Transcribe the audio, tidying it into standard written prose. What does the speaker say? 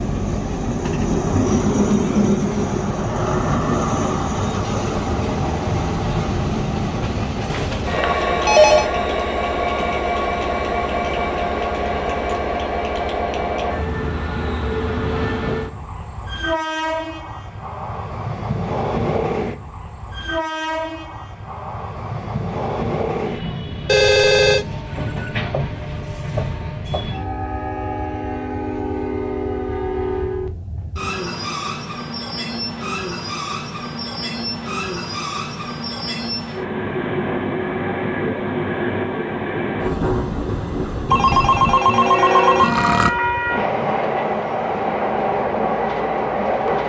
(no speech)